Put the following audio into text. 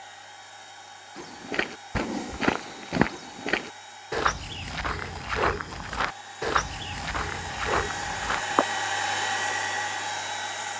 (no speech)